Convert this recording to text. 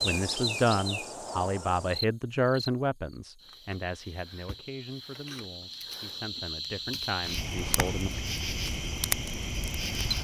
When this was done, Ali Baba hid the jars and weapons, and as he had no occasion for the mules, he sent them at different times to be sold in the